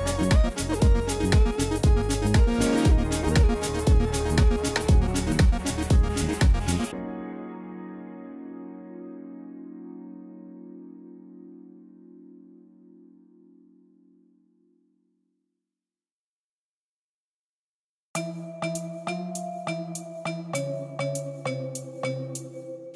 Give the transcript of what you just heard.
(no speech)